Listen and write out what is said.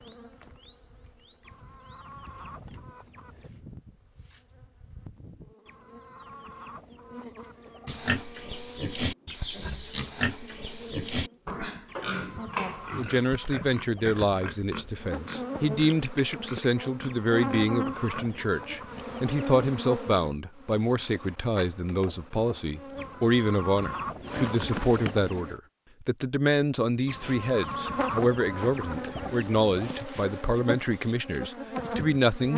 Who generously ventured their lives in its defence. He deemed bishops essential to the very being of a Christian church, and he thought himself bound, by more sacred ties than those of policy, or even of honour, to the support of that order. That the demands on these three heads, however exorbitant, were acknowledged by the parliamentary commissioners to be nothing